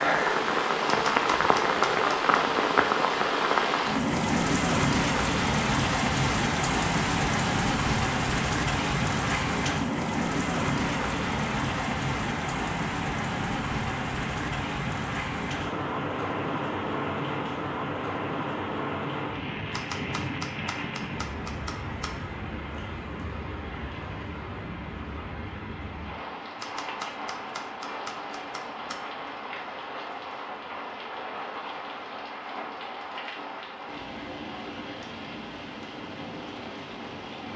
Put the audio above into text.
(no speech)